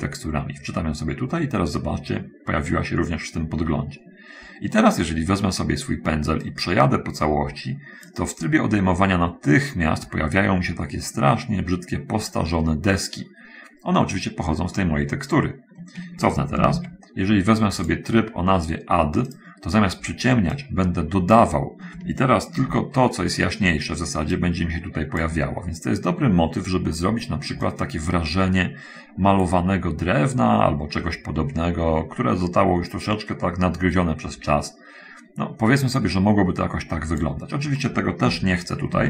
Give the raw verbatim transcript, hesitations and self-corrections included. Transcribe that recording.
teksturami. Wczytam ją sobie tutaj i teraz zobaczcie, pojawiła się również w tym podglądzie. I teraz, jeżeli wezmę sobie swój pędzel i przejadę po całości, to w trybie odejmowania natychmiast pojawiają mi się takie strasznie brzydkie, postarzone deski. One oczywiście pochodzą z tej mojej tekstury. Cofnę teraz. Jeżeli wezmę sobie tryb o nazwie Add, to zamiast przyciemniać, będę dodawał. I teraz tylko to, co jest jaśniejsze w zasadzie, będzie mi się tutaj pojawiało. Więc to jest dobry motyw, żeby zrobić na przykład takie wrażenie malowanego drewna albo czegoś podobnego, które zostało już troszeczkę tak nadgryzione przez czas. No, powiedzmy sobie, że mogłoby to jakoś tak wyglądać. Oczywiście tego też nie chcę tutaj,